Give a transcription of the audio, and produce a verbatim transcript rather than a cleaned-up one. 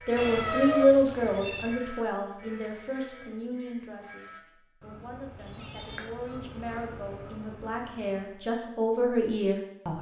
There were three little girls under twelve in their first communion dresses, and one of them had an orange marigold in her black hair just over her ear.